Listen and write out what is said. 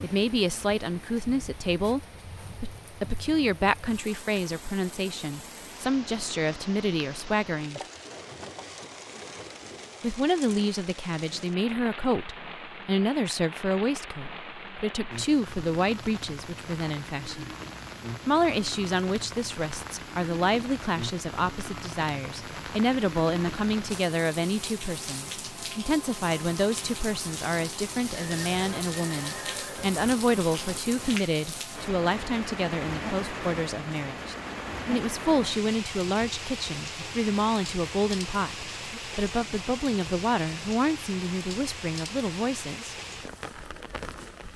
It may be a slight uncouthness at table, a peculiar backcountry phrase or pronunciation, some gesture of timidity or swaggering. With one of the leaves of the cabbage they made her a coat, and another served for a waistcoat, but it took two for the wide breeches which were then in fashion. Smaller issues on which this rests are the lively clashes of opposite desires, inevitable in the coming together of any two persons, intensified when those two persons are as different as a man and a woman, and unavoidable for two committed to a lifetime together in the close quarters of marriage. When it was full, she went into a large kitchen and threw them all into a golden pot, but above the bubbling of the water, Houarn seemed to hear the whispering of little voices.